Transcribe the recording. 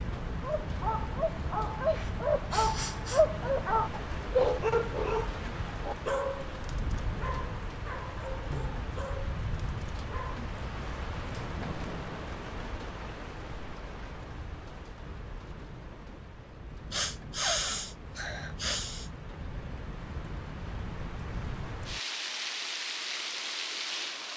(no speech)